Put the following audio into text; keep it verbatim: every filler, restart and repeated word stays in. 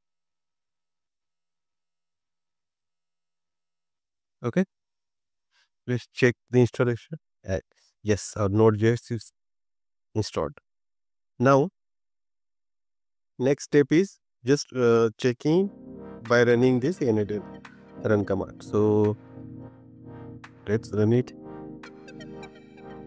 Okay, please check the installation. Uh, yes, our Node.js is installed. Now, next step is just uh, checking by running this init run command. So let's run it.